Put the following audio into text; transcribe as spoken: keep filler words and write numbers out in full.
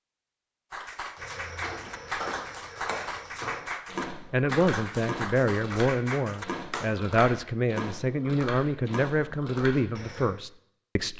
And it was, in fact, a barrier more and more, as without its command the Second Union Army could never have come to the relief of the First.